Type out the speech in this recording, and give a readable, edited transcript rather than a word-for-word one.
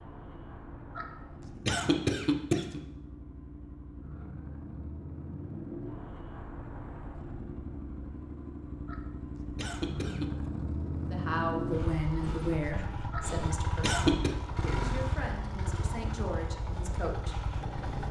The how, the when, and the where, said Mr. Percy. Here's your friend, Mr. St. George, and his coach.